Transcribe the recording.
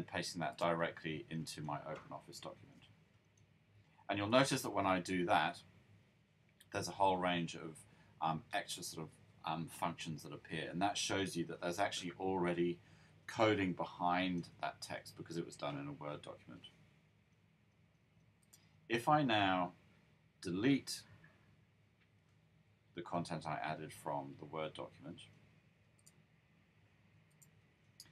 pasting that directly into my OpenOffice document. And you'll notice that when I do that, there's a whole range of extra sort of functions that appear, and that shows you that there's actually already coding behind that text because it was done in a Word document. If I now delete the content I added from the Word document,